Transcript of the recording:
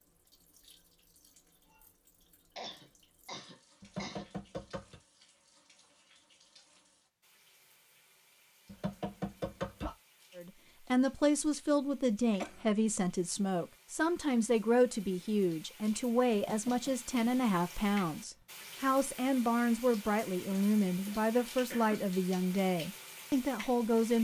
And the place was filled with a dank, heavy-scented smoke. Sometimes they grow to be huge and to weigh as much as 10.5 pounds. House and barns were brightly illumined by the first light of the young day. I think that hole goes in